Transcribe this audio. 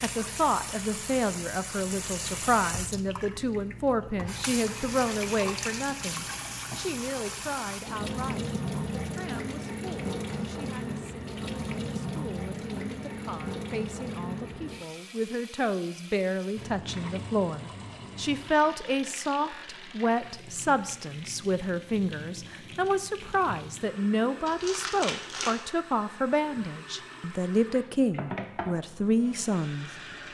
At the thought of the failure of her little surprise and of the 2 and 4 pence she had thrown away for nothing, she nearly cried outright. The tram was full. She had to sit on the stool at the end of the car, facing all the people, with her toes barely touching the floor. She felt a soft, wet substance with her fingers and was surprised that nobody spoke or took off her bandage. There lived a king who had 3 sons.